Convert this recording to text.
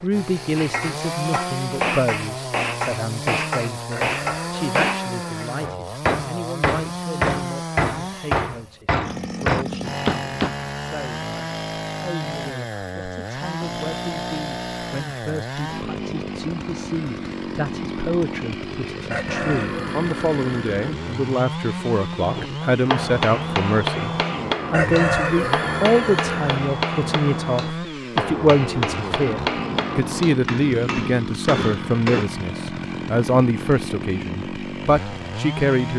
Ruby Gillis thinks of nothing but bows, said Anne disdainfully. She's actually delighted that anyone writes her name up and take notice, for all she can. So, oh Marilla, what a tangled web we weave when first we parted to deceive. That is poetry, if it is true. On the following day, a little after 4 o'clock, Adam set out for Mercy. I'm going to weep all the time you're putting it off, if it won't interfere. Could see that Leah began to suffer from nervousness, as on the first occasion, but she carried